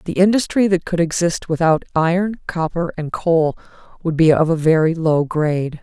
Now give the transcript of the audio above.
The industry that could exist without iron, copper, and coal would be of a very low grade.